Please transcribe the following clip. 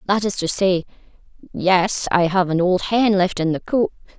That is to say, yes, I have an old hen left in the coop